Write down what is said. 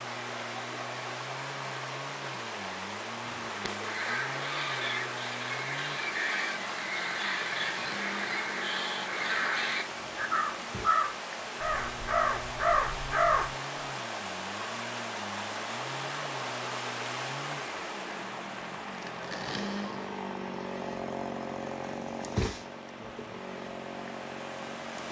(no speech)